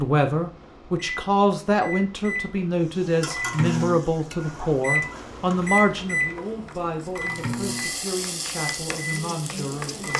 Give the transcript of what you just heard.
weather, which caused that winter to be noted as memorable to the poor, on the margin of the old Bible in the Presbyterian Chapel of the Nonjurors of